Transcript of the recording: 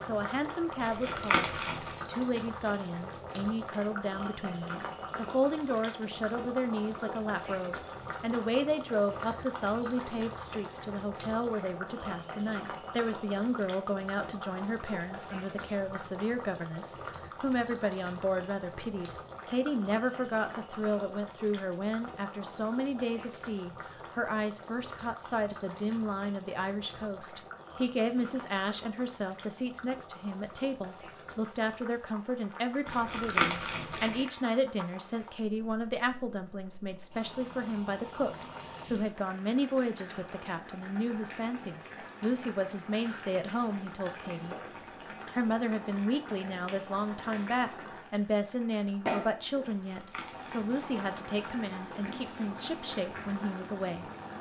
So a hansom cab was called. 2 ladies got in. Amy cuddled down between them. The folding doors were shut over their knees like a lap robe, and away they drove up the solidly paved streets to the hotel where they were to pass the night. There was the young girl going out to join her parents under the care of a severe governess, whom everybody on board rather pitied. Katy never forgot the thrill that went through her when, after so many days of sea, her eyes first caught sight of the dim line of the Irish coast. He gave Mrs. Ashe and herself the seats next to him at table, looked after their comfort in every possible way, and each night at dinner sent Katy one of the apple dumplings made specially for him by the cook, who had gone many voyages with the captain and knew his fancies. Lucy was his mainstay at home, he told Katy. Her mother had been weakly now this long time back, and Bess and Nanny were but children yet, so Lucy had to take command and keep things shipshape when he was away.